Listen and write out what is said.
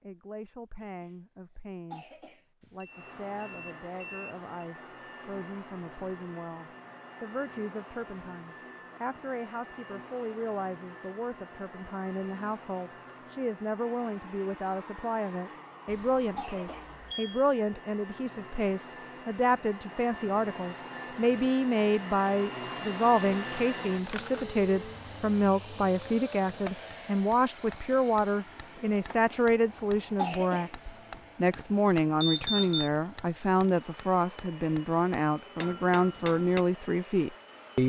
a glacial pang of pain, like the stab of a dagger of ice frozen from a poison well. The virtues of turpentine. After a housekeeper fully realizes the worth of turpentine in the household, she is never willing to be without a supply of it. A brilliant paste. A brilliant and adhesive paste, adapted to fancy articles, may be made by dissolving casein precipitated from milk by acetic acid and washed with pure water in a saturated solution of borax. Next morning, on returning there, I found that the frost had been drawn out from the ground for nearly 3 feet.